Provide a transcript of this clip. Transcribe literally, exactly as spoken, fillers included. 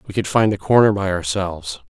we could find the corner by ourselves.